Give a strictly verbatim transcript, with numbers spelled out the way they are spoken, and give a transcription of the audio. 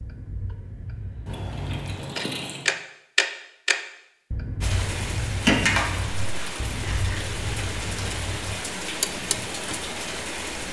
(no speech)